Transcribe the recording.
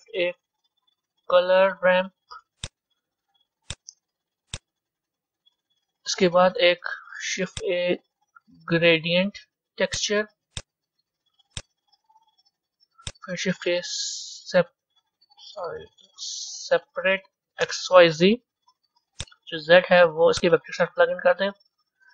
a colour ramp, उसके बाद एक शिफ्ट ए ग्रेडियंट टेक्सचर, फिर शिफ्ट ए सेपरेट XYZ जो Z है वो इसकी वेक्टर स्टार प्लग इन कर दें।